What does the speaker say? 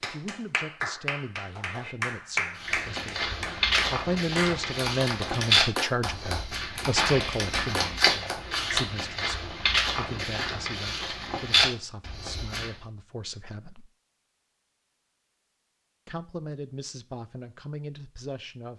If you wouldn't object to standing by him half a minute, sir, I'll find the nearest of our men to come and take charge of that. They'll still call it criminals, said Mr. Spock, looking back as he went, with a philosophical smile upon the force of habit. Complimented Mrs. Boffin on coming into possession of